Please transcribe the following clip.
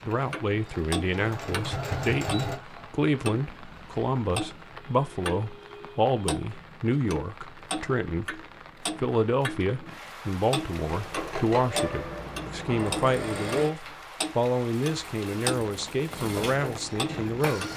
The route through Indianapolis, Dayton, Cleveland, Columbus, Buffalo, Albany, New York, Trenton, Philadelphia, and Baltimore to Washington. Next came a fight with a wolf. Following this came a narrow escape from a rattlesnake in the road.